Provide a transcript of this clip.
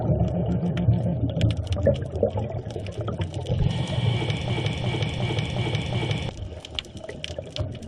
(no speech)